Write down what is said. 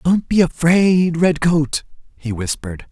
"Don't be afraid, Redcoat," he whispered.